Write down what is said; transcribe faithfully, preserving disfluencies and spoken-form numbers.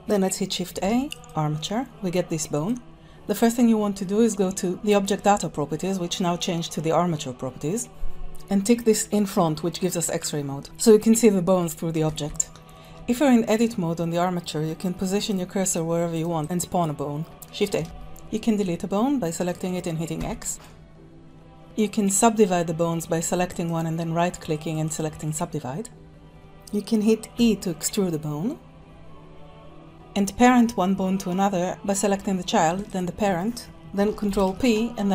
Then let's hit Shift A, Armature, we get this bone. The first thing you want to do is go to the Object Data properties, which now changed to the Armature properties, and tick this in front, which gives us X-ray mode, so you can see the bones through the object. If you're in edit mode on the armature, you can position your cursor wherever you want and spawn a bone. Shift A. You can delete a bone by selecting it and hitting X. You can subdivide the bones by selecting one and then right-clicking and selecting Subdivide. You can hit E to extrude a bone, and parent one bone to another by selecting the child, then the parent, then Control P, and then